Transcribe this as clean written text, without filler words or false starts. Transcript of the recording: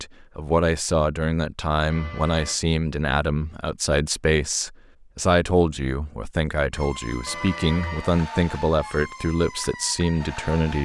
impact of what I saw during that time when I seemed an atom outside space. As I told you, or think I told you, speaking with unthinkable effort through lips that seemed eternity.